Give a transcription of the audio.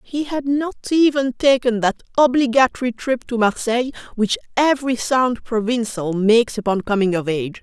He had not even taken that obligatory trip to Marseille which every sound provincial makes upon coming of age.